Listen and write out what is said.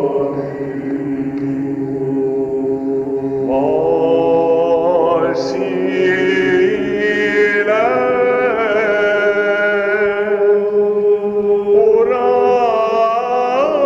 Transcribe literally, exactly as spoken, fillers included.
(no speech)